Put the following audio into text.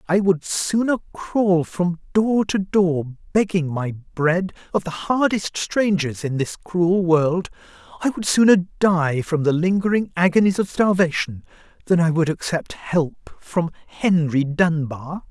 I would sooner crawl from door to door, begging my bread of the hardest strangers in this cruel world. I would sooner die from the lingering agonies of starvation than I would accept help from Henry Dunbar.